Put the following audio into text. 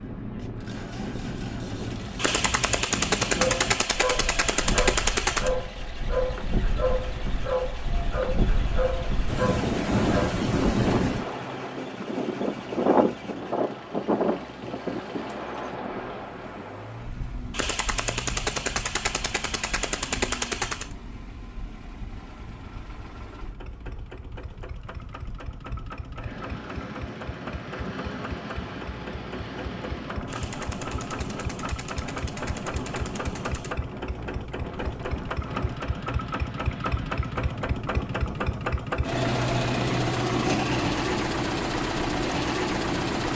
(no speech)